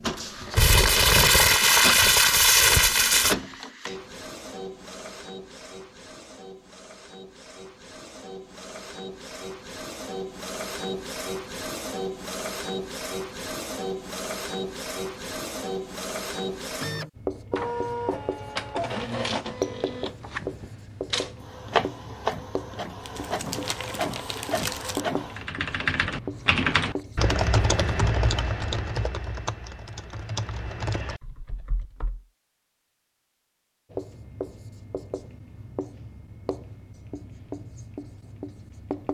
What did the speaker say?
(no speech)